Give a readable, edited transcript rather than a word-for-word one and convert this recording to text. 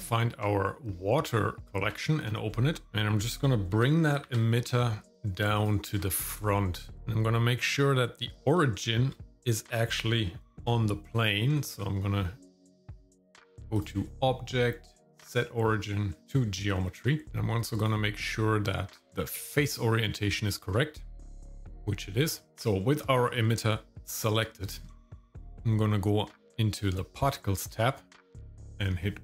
find our water collection and open it. And I'm just going to bring that emitter down to the front. And I'm going to make sure that the origin is actually on the plane. So I'm going to go to Object, Set Origin to Geometry. And I'm also going to make sure that the face orientation is correct, which it is. So with our emitter selected, I'm going to go into the Particles tab and hit